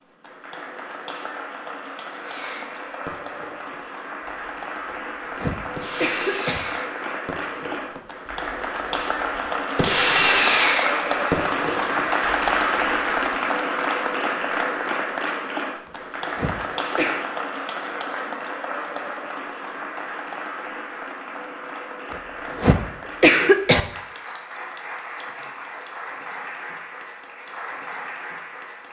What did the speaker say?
(no speech)